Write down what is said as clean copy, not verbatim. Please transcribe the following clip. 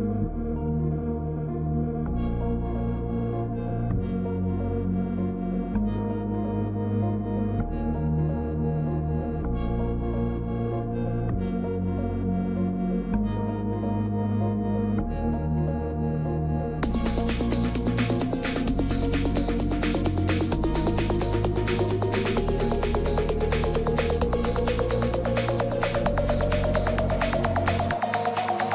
(no speech)